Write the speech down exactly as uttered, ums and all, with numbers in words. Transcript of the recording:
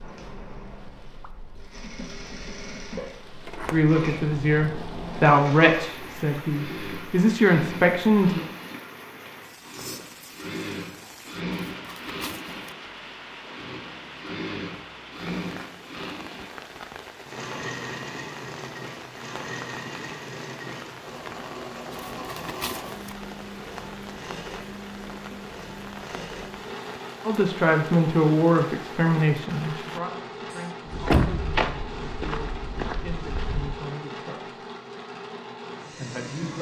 Re-look at the vizier. Thou wretch, said he. Is this your inspection? All this tribesmen to a war of extermination. And had used